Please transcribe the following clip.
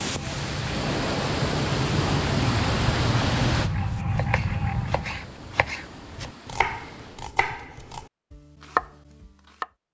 (no speech)